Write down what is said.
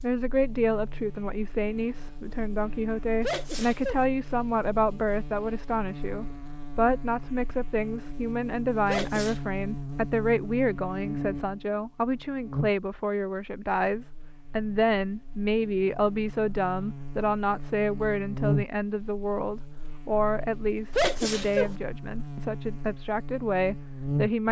"There is a great deal of truth in what you say, niece," returned Don Quixote, "and I could tell you somewhat about birth that would astonish you; but not to mix up things human and divine I refrain." "At the rate we are going," said Sancho, "I'll be chewing clay before your worship dies, and then, maybe, I'll be so dumb that I'll not say a word until the end of the world, or, at least, till the day of judgment," in such an abstracted way that he might